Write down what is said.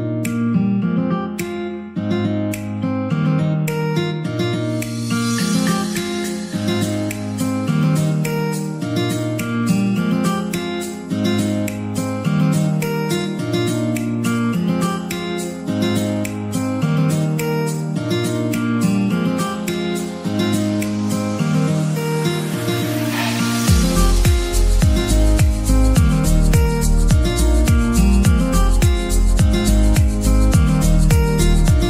(no speech)